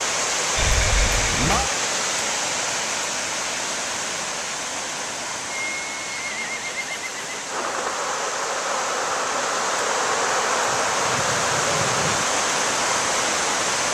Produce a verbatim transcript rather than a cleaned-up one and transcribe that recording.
(no speech)